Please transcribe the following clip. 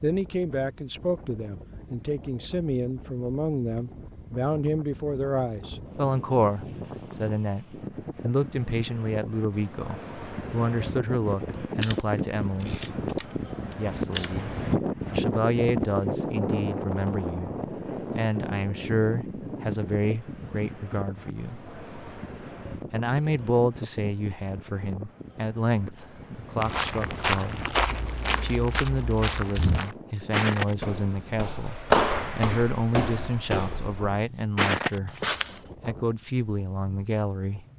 Then he came back and spoke to them, and taking Simeon from among them, bound him before their eyes. "Valancourt," said Annette, and looked impatiently at Ludovico, who understood her look, and replied to Emily, "Yes, lady, the Chevalier does, indeed, remember you, and, I am sure, has a very great regard for you." And I made bold to say you had for him. At length the clock struck 12. She opened the door to listen, if any noise was in the castle, and heard only distant shouts of riot and laughter echoed feebly along the gallery.